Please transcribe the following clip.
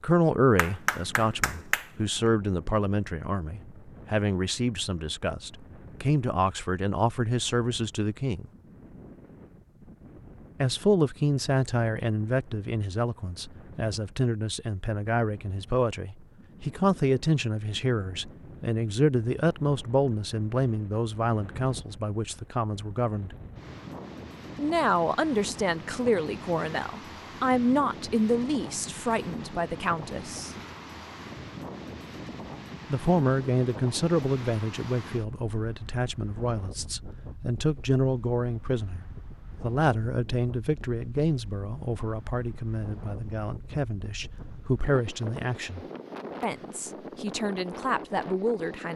Colonel Urry, a Scotchman, who served in the Parliamentary Army, having received some disgust, came to Oxford and offered his services to the king. As full of keen satire and invective in his eloquence as of tenderness and panegyric in his poetry, he caught the attention of his hearers, and exerted the utmost boldness in blaming those violent counsels by which the Commons were governed. Now understand clearly, Coronel. I am not in the least frightened by the Countess. The former gained a considerable advantage at Wakefield over a detachment of Royalists, and took General Goring prisoner. The latter attained a victory at Gainsborough over a party commanded by the gallant Cavendish, who perished in the action. Hence, he turned and clapped that bewildered